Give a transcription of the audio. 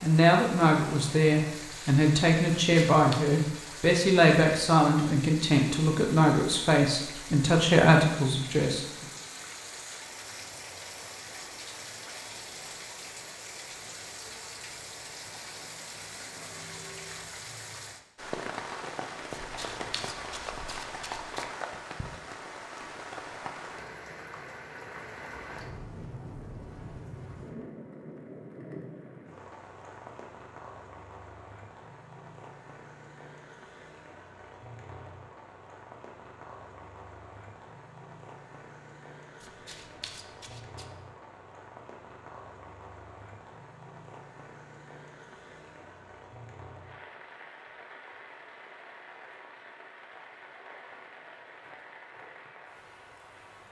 And now that Margaret was there and had taken a chair by her, Bessie lay back silent and content to look at Margaret's face and touch her articles of dress.